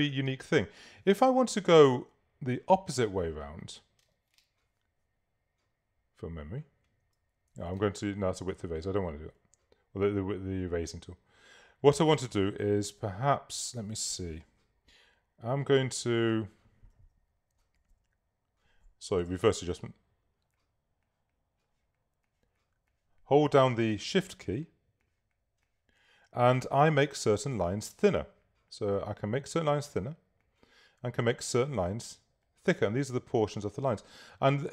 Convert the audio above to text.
unique thing. If I want to go the opposite way around for memory, I'm going to, no, that's a width erase, I don't want to do that. Well, the erasing tool. What I want to do is perhaps, let me see, I'm going to, sorry, reverse adjustment. Hold down the Shift key and I make certain lines thinner. So I can make certain lines thinner and can make certain lines thicker, and these are the portions of the lines. And